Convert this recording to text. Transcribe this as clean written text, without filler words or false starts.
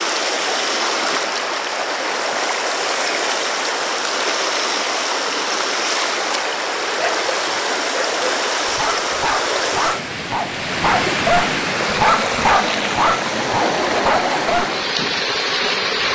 (no speech)